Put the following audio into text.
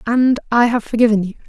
and I have forgiven you.